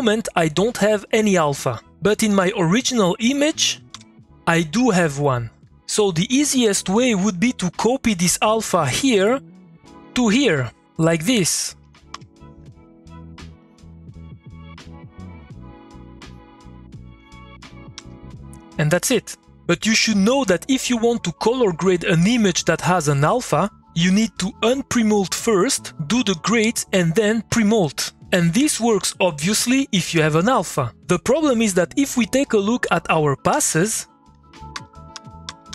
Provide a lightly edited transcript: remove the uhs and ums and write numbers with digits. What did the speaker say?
moment I don't have any alpha, but in my original image I do have one. So the easiest way would be to copy this alpha here to here, like this. And that's it. But you should know that if you want to color grade an image that has an alpha, you need to unpremult first, do the grades and then premult. And this works obviously if you have an alpha. The problem is that if we take a look at our passes,